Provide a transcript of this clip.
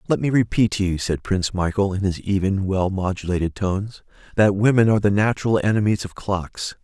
"Let me repeat to you," said Prince Michael in his even, well-modulated tones, "that women are the natural enemies of clocks.